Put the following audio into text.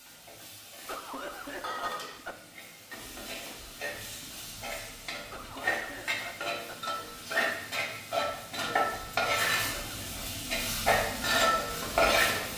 (no speech)